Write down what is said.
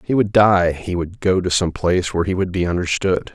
He would die. He would go to some place where he would be understood.